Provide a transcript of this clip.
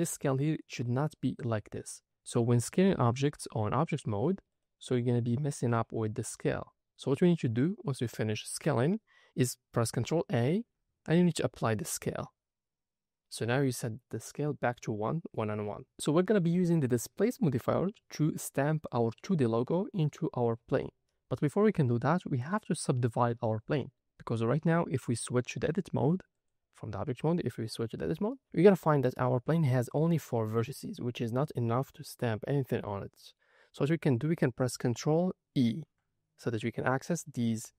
this scale here should not be like this. So when scaling objects on object mode, so you're going to be messing up with the scale. So what we need to do once we finish scaling is press Ctrl A, and you need to apply the scale. So now you set the scale back to 1, 1, and 1. So we're going to be using the displace modifier to stamp our 2D logo into our plane. But before we can do that, we have to subdivide our plane. Because right now, if we switch to the edit mode, from the object mode, if we switch to the edit mode, we're going to find that our plane has only 4 vertices, which is not enough to stamp anything on it. So what we can do, we can press Ctrl E, so that we can access these